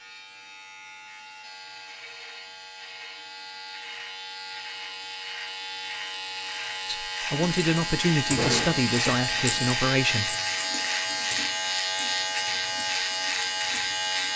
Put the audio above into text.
I wanted an opportunity to study the Zayat kit in operation.